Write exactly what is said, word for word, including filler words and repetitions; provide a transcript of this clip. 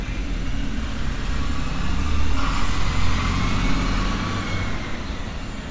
(no speech)